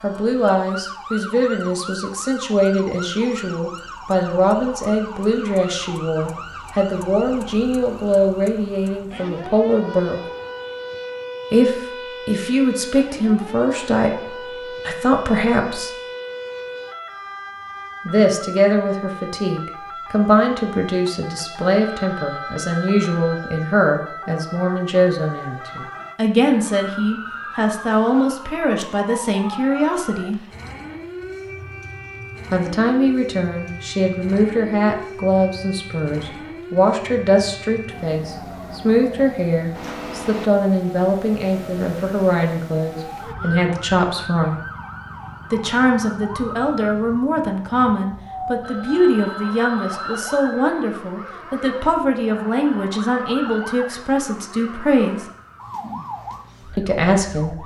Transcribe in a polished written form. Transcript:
Her blue eyes, whose vividness was accentuated as usual by the robin's egg blue dress she wore, had the warm, genial glow radiating from a polar burr. If you would speak to him first, I thought perhaps... This, together with her fatigue, combined to produce a display of temper as unusual in her as Mormon Joe's own attitude. Again, said he, hast thou almost perished by the same curiosity? By the time he returned, she had removed her hat, gloves, and spurs, washed her dust-streaked face, smoothed her hair, slipped on an enveloping apron over her riding clothes, and had the chops frung. The charms of the two elder were more than common, but the beauty of the youngest was so wonderful that the poverty of language is unable to express its due praise. To ask him,